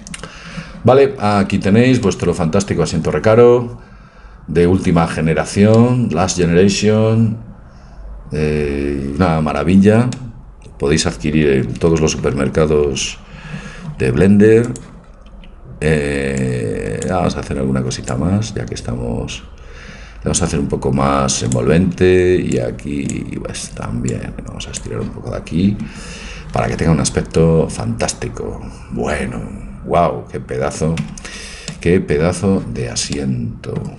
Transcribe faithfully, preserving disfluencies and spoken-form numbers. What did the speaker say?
Vale, aquí tenéis vuestro fantástico asiento recaro de última generación, Last Generation, eh, una maravilla. Podéis adquirir en todos los supermercados de Blender. Eh, vamos a hacer alguna cosita más, ya que estamos. Vamos a hacer un poco más envolvente y aquí pues también vamos a estirar un poco de aquí para que tenga un aspecto fantástico. Bueno, wow, qué pedazo, qué pedazo de asiento.